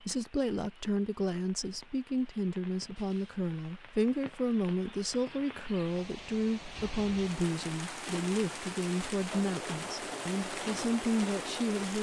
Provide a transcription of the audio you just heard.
Mrs. Blaylock turned a glance of speaking tenderness upon the colonel, fingered for a moment the silvery curl that drooped upon her bosom, then looked again toward the mountains, and for something that she had heard